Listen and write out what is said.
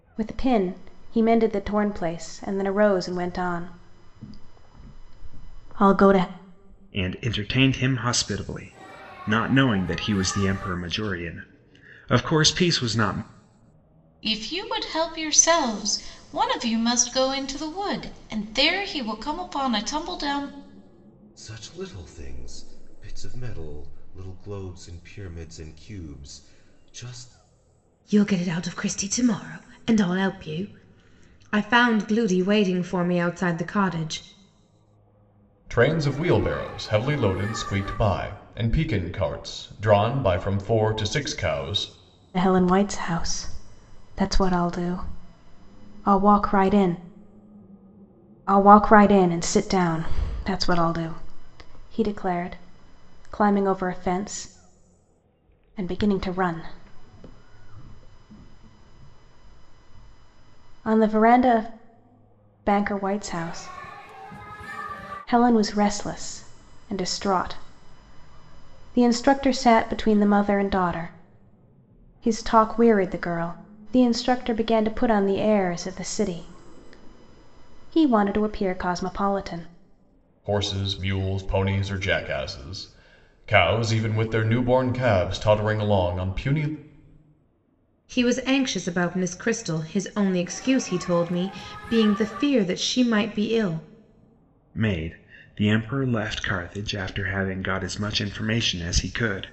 With a pin he mended the torn place, and then arose and went on. "I'll go to..." and entertained him hospitably, not knowing that he was the Emperor Majorian. Of course, peace was not... "If you would help yourselves, one of you must go into the wood, and there he will come upon a tumble-down..." Such little things, bits of metal, little globes and pyramids and cubes, just... "You'll get it out of Christie tomorrow, and I'll help you. I found Gloody waiting for me outside the cottage." Trains of wheelbarrows, heavily loaded, squeaked by, and pecan carts, drawn by from 4 to 6 cows. "Helen White's house. That's what I'll do. I'll walk right in and sit down. That's what I'll do," he declared, climbing over a fence and beginning to run. On the veranda of Banker White's house, Helen was restless and distraught. The instructor sat between the mother and daughter. His talk wearied the girl. The instructor began to put on the airs of the city. He wanted to appear cosmopolitan. Horses, mules, ponies, or jackasses. Cows, even with their newborn calves tottering along on puny... He was anxious about Miss Crystal, his only excuse, he told me, being the fear that she might be ill. Maid, the Emperor left Carthage after having got as much information as he could.